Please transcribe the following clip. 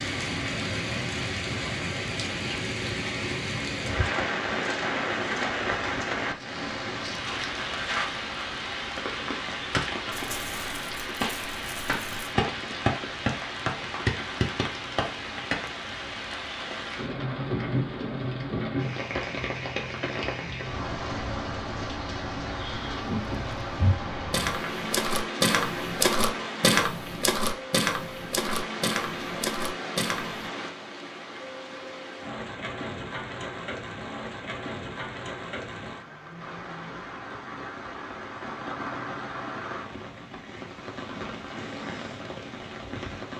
(no speech)